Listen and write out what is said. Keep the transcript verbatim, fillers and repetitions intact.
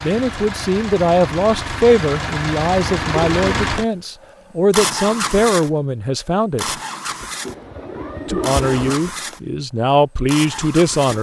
then it would seem that I have lost favor in the eyes of my lord the prince, or that some fairer woman has found it. To honor you is now pleased to dishonor